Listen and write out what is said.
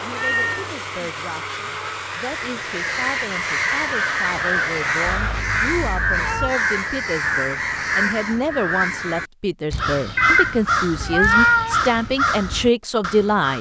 He was a Petersburg Russian. That is, his father and his father's father were born, grew up and served in Petersburg, and had never once left Petersburg. The enthusiasm, stamping and shrieks of delight.